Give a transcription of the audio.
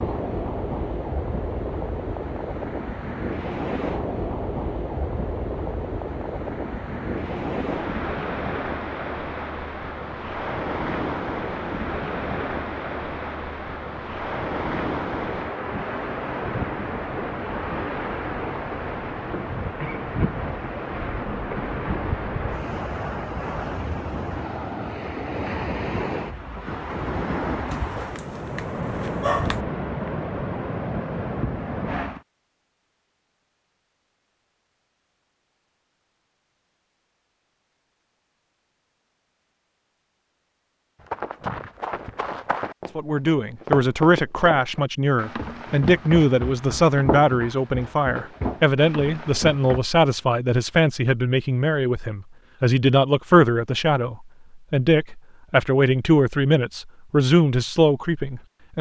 What we're doing. There was a terrific crash much nearer, and Dick knew that it was the southern batteries opening fire. Evidently, the sentinel was satisfied that his fancy had been making merry with him, as he did not look further at the shadow, and Dick, after waiting 2 or 3 minutes, resumed his slow creeping.